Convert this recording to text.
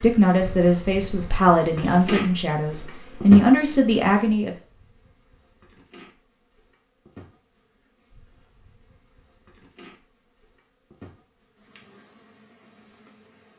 Dick noticed that his face was pallid in the uncertain shadows, and he understood the agony of...